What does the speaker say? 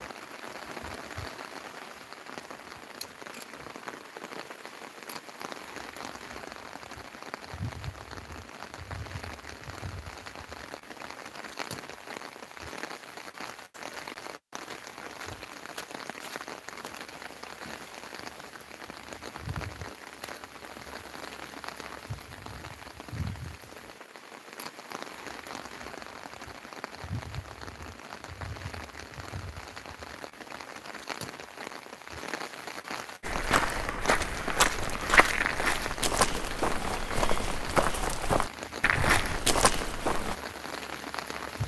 (no speech)